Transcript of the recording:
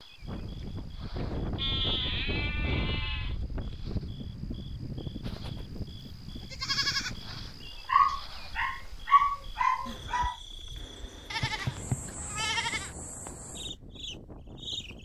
(no speech)